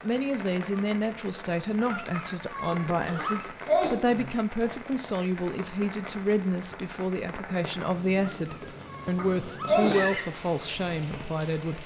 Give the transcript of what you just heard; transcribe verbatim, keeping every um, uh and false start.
Many of these in their natural state are not acted on by acids, but they become perfectly soluble if heated to redness before the application of the acid, and worth too well for false shame, replied Edward.